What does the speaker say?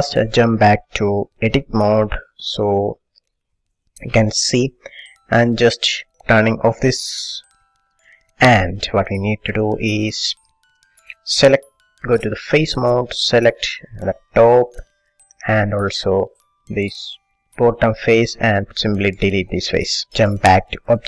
jump back to edit mode, so you can see, and just turning off this. And what we need to do is select, go to the face mode, select the top and also this bottom face, and simply delete this face. Jump back to object